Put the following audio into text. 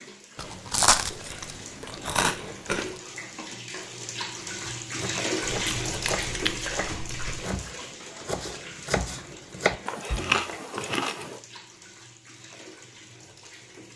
(no speech)